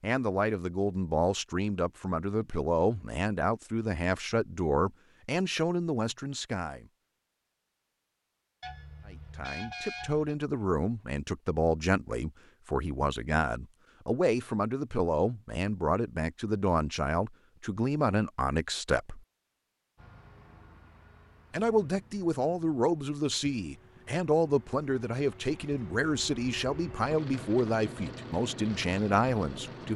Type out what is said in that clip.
and the light of the golden ball streamed up from under the pillow and out through the half-shut door and shone in the western sky. Nighttime tiptoed into the room and took the ball gently, for he was a god, away from under the pillow and brought it back to the Dawnchild to gleam on an onyx step. "And I will deck thee with all the robes of the sea, and all the plunder that I have taken in rare cities shall be piled before thy feet, most enchanted islands, to